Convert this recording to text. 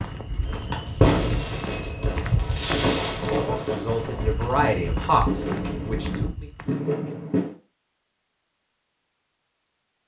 Both resulted in a variety of hops, which took me